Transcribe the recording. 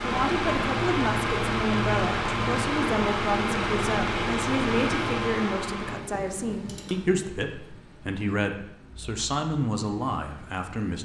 Marty put a couple of muskets in the umbrella to closely resemble Robinson Crusoe, as he is made to figure in most of the cuts I have seen. Here's the bit, and he read, "Sir Simon was alive after Mr.